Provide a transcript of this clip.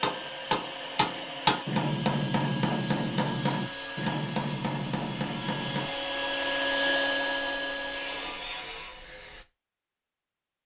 (no speech)